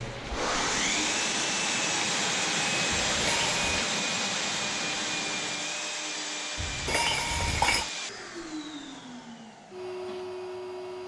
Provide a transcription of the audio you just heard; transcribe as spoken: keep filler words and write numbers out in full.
(no speech)